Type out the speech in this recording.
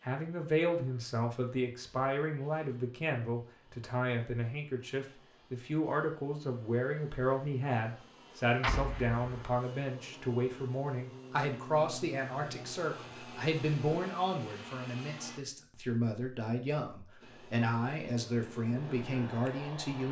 Having availed himself of the expiring light of the candle to tie up in a handkerchief the few articles of wearing apparel he had, sat himself down upon a bench to wait for morning. I had crossed the Antarctic Circle. I had been borne onward for an immense distance. Your mother died young, and I, as their friend, became guardian to you